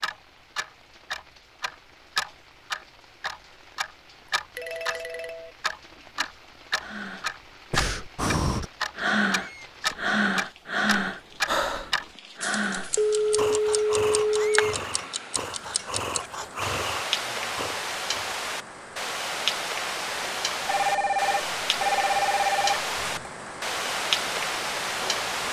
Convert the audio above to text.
(no speech)